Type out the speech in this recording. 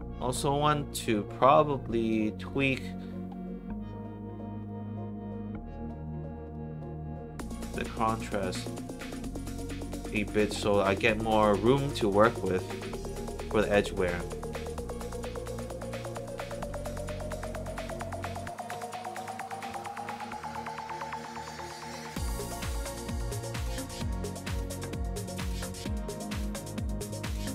Also want to probably tweak the contrast a bit so I get more room to work with for the edge wear.